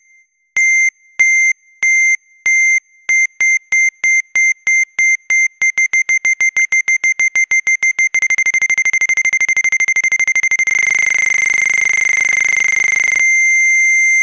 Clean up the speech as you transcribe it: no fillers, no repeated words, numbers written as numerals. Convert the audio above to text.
(no speech)